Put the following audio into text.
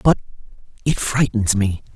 but it frightens me.